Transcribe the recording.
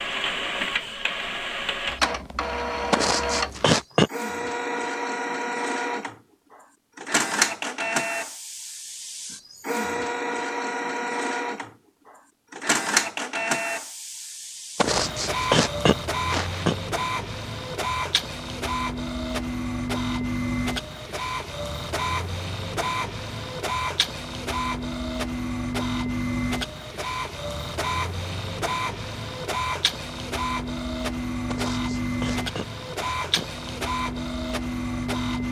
(no speech)